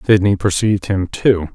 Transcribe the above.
Thidney perceived him too,